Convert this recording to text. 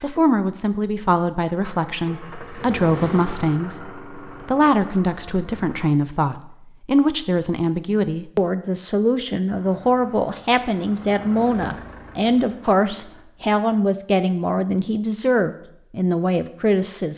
The former would simply be followed by the reflection, a drove of mustangs. The latter conducts to a different train of thought, in which there is an ambiguity toward the solution of the horrible happenings at Mona. And, of course, Hallen was getting more than he deserved in the way of criticism.